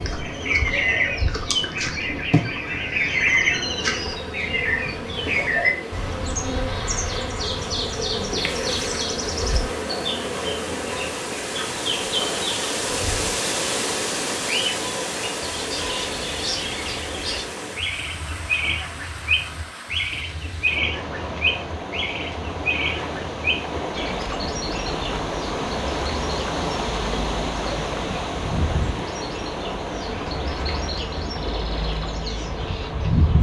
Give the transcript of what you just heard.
(no speech)